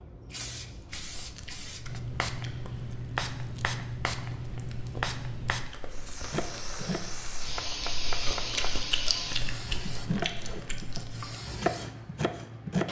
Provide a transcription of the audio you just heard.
(no speech)